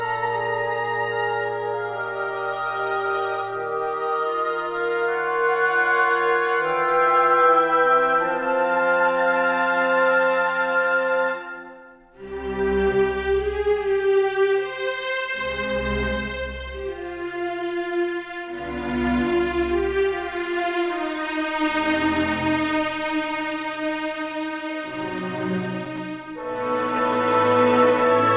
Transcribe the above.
(no speech)